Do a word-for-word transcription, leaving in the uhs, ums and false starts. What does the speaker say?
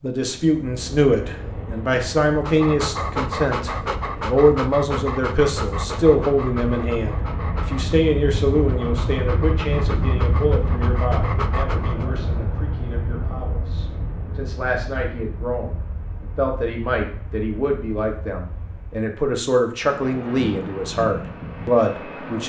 The disputants knew it, and by simultaneous consent, lowered the muzzles of their pistols, still holding them in hand. If you stay in your saloon, you'll stand a good chance of getting a bullet through your body. It would never be worse than the creaking of your powers. Since last night he had grown, and felt that he might, that he would be like them, and it put a sort of chuckling glee into his heart. Blood, which